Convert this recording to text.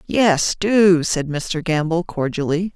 "Yes, do," said Mr. Gamble cordially.